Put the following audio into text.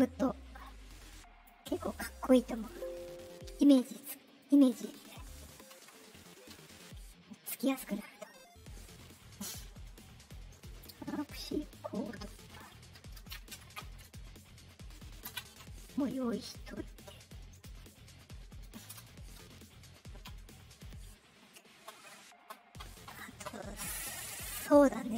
ぶと結構かっこいいと思う。イメージつきやすくなると。アクシーコードも用意しといて、あとそうだね、